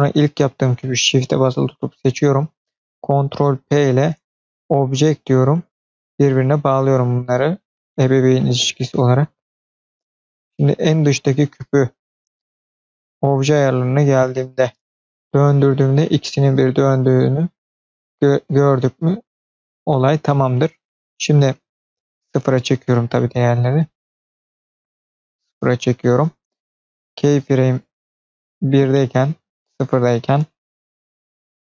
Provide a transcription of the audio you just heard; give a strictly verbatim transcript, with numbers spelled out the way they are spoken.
İlk yaptığım gibi Shift'e basılı tutup seçiyorum. Ctrl P ile Object diyorum. Birbirine bağlıyorum bunları ebeveyn ilişkisi olarak. Şimdi en dıştaki küpü obje ayarlarına geldiğimde döndürdüğümde ikisinin bir döndüğünü gö gördük mü olay tamamdır. Şimdi sıfıra çekiyorum tabi değerleri. Sıfıra çekiyorum. Keyframe birdeyken sıfırdayken